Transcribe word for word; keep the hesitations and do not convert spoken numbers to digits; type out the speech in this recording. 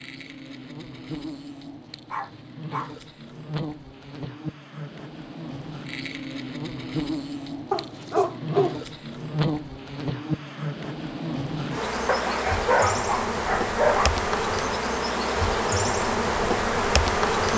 (no speech)